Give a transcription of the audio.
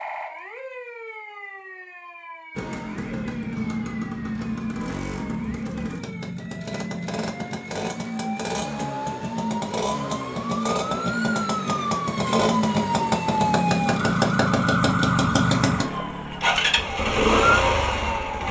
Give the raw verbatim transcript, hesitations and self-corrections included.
(no speech)